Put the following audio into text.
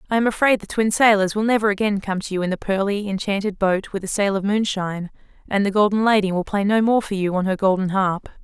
I am afraid the twin sailors will never again come to you in the pearly, enchanted boat with a sail of moonshine, and the golden lady will play no more for you on her golden harp.